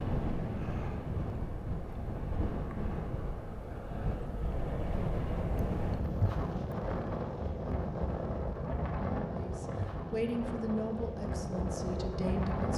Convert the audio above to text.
Waiting for the noble excellency to deign to